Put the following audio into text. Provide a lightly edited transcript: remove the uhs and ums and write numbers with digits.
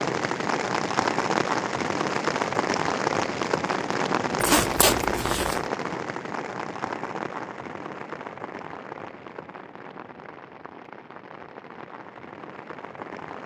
(no speech)